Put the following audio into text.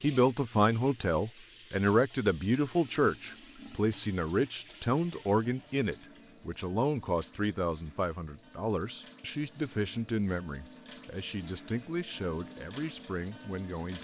He built a fine hotel and erected a beautiful church, placing a rich, toned organ in it, which alone cost $3,500. She's deficient in memory, as she distinctly showed every spring when going